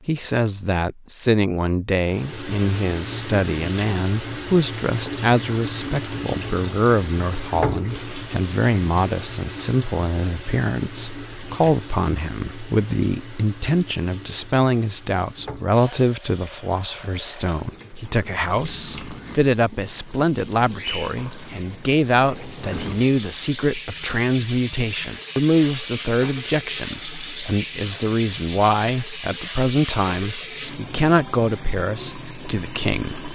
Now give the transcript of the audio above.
He says that, sitting one day in his study, a man who was dressed as a respectable burgher of North Holland, and very modest and simple in his appearance, called upon him with the intention of dispelling his doubts relative to the philosopher's stone. He took a house, fitted up a splendid laboratory, and gave out that he knew the secret of transmutation. Removes the third objection, and is the reason why, at the present time, he cannot go to Paris to the king.